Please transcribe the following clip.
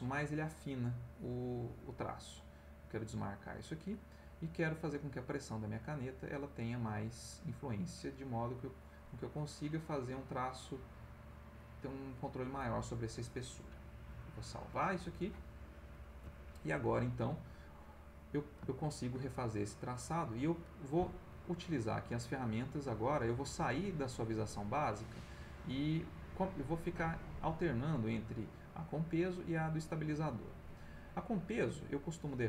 mais ele afina o traço. Quero desmarcar isso aqui e quero fazer com que a pressão da minha caneta ela tenha mais influência, de modo que eu consiga fazer um traço, ter um controle maior sobre essa espessura. Eu vou salvar isso aqui e agora então eu consigo refazer esse traçado e eu vou utilizar aqui as ferramentas agora. Eu vou sair da suavização básica e eu vou ficar alternando entre a com peso e a do estabilizador. A com peso eu costumo